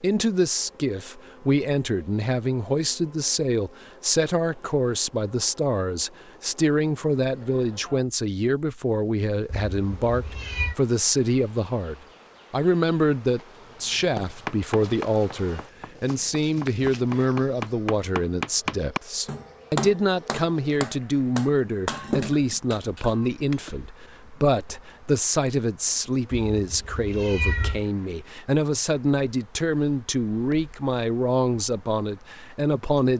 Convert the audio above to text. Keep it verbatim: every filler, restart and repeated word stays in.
Into the skiff we entered, and having hoisted the sail, set our course by the stars, steering for that village whence a year before we had embarked for the City of the Heart. I remembered that shaft before the altar, and seemed to hear the murmur of the water in its depths. I did not come here to do murder, at least not upon the infant, but the sight of it sleeping in its cradle overcame me, and of a sudden I determined to wreak my wrongs upon it, and upon it